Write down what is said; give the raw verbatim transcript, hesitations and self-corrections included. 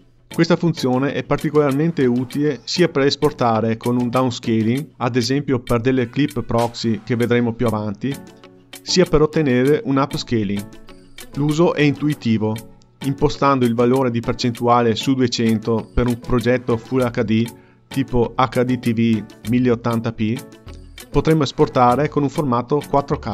Questa funzione è particolarmente utile sia per esportare con un downscaling, ad esempio per delle clip proxy che vedremo più avanti, sia per ottenere un upscaling. L'uso è intuitivo, impostando il valore di percentuale su duecento per un progetto Full acca di tipo acca di ti vi mille ottanta p, potremo esportare con un formato quattro K.